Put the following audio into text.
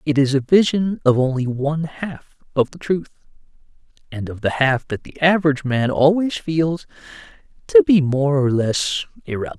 It is a vision of only one half of the truth, and of the half that the average man always feels to be more or less irrelevant.